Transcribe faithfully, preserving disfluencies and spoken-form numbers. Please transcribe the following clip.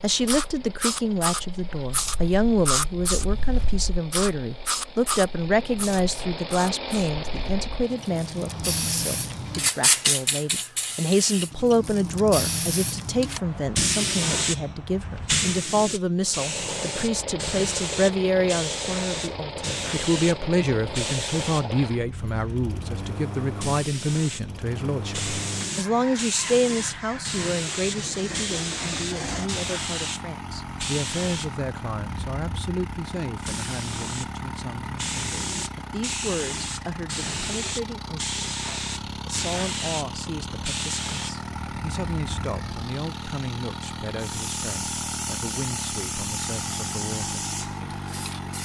As she lifted the creaking latch of the door, a young woman who was at work on a piece of embroidery looked up and recognized through the glass panes the antiquated mantle of purple silk which wrapped the old lady, and hastened to pull open a drawer as if to take from thence something that she had to give her. In default of a missal, the priest had placed his breviary on the corner of the altar. It will be a pleasure if we can so far deviate from our rules as to give the required information to his lordship. As long as you stay in this house, you are in greater safety than you can be in any other part of France. The affairs of their clients are absolutely safe in the hands of Mitchell and Sons. At these words, uttered with penetrating oath, a solemn awe seized the participants. He suddenly stopped, and the old cunning look spread over his face, like a wind sweep on the surface of the water.